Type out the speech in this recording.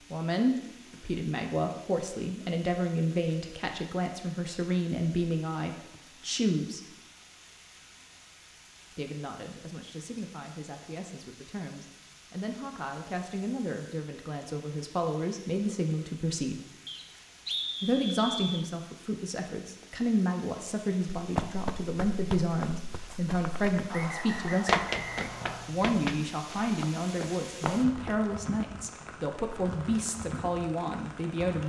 "Woman," repeated Magua, hoarsely, and endeavoring in vain to catch a glance from her serene and beaming eye. "Choose." David nodded, as much to signify his acquiescence with the terms, and then Hawkeye, casting another observant glance over his followers, made the signal to proceed. Without exhausting himself with fruitless efforts, the cunning Magua suffered his body to drop to the length of his arms, and found a fragment for his feet to rest upon. "I warn you, ye shall find in yonder woods many perilous knights. They'll put forth beasts to call you on, if they be out of